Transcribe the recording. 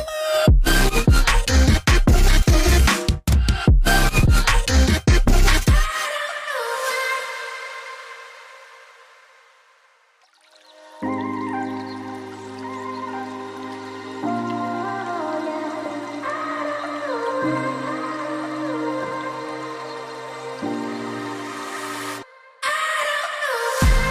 (no speech)